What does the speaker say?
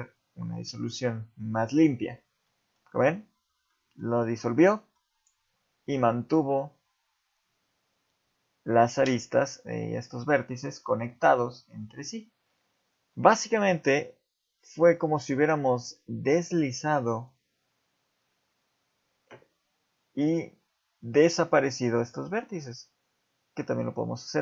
una disolución más limpia. ¿Lo ven? Lo disolvió y mantuvo las aristas y estos vértices conectados entre sí. Básicamente fue como si hubiéramos deslizado y desaparecido estos vértices, que también lo podemos hacer